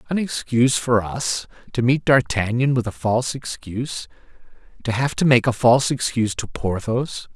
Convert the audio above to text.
An excuse for us to meet D'Artagnan with a false excuse? To have to make a false excuse to Porthos?